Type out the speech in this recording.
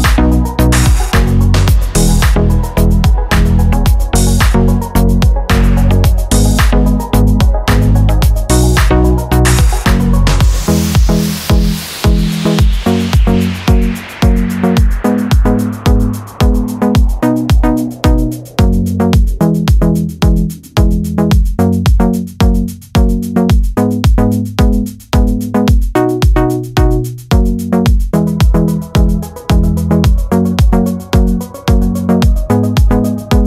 (no speech)